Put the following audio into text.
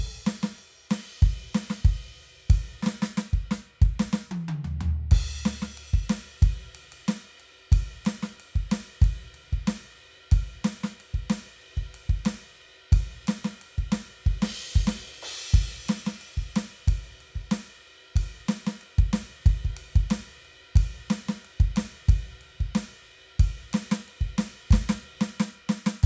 (no speech)